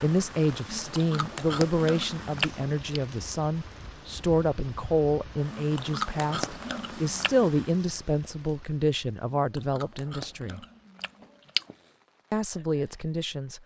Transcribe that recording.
In this age of steam, the liberation of the energy of the sun, stored up in coal in ages past, is still the indispensable condition of our developed industry. Massively its conditions